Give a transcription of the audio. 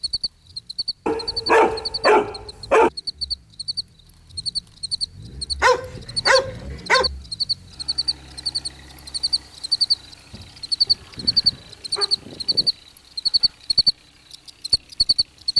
(no speech)